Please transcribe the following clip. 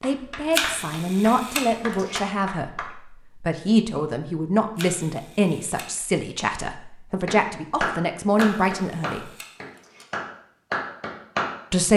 They begged Simon not to let the butcher have her, but he told them he would not listen to any such silly chatter, and for Jack to be off the next morning bright and early. To say